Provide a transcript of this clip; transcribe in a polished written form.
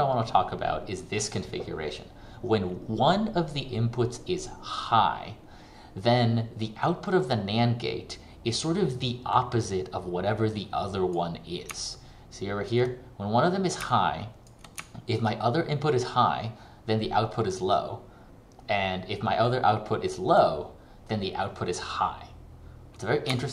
I want to talk about is this configuration. When one of the inputs is high, then the output of the NAND gate is sort of the opposite of whatever the other one is. See over here? When one of them is high, if my other input is high, then the output is low. And if my other output is low, then the output is high. It's a very interesting